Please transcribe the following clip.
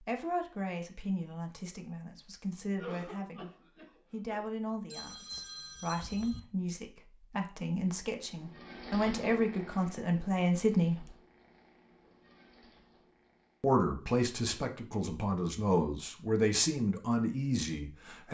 everard gray's opinion on artistic matters was considered worth having. He dabbled in all the arts: writing, music, acting and sketching, and went to every good concert and play in Sydney. Porter placed his spectacles upon his nose, where they seemed uneasy,